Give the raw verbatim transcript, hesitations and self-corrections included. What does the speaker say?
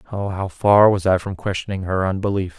Oh, how far was I from questioning her unbelief.